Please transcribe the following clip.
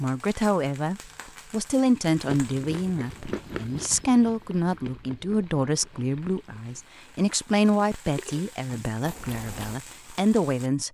Margaret, however, was still intent on divvying up, and Mrs. Kendall could not look into her daughter's clear blue eyes and explain why Patty, Arabella, Clarabella, and the Whalens